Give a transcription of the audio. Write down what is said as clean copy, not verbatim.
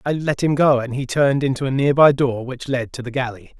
I let him go, and he turned into a nearby door which led to the galley.